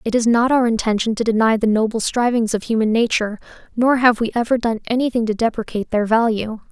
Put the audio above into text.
It is not our intention to deny the noble strivings of human nature, nor have we ever done anything to deprecate their value.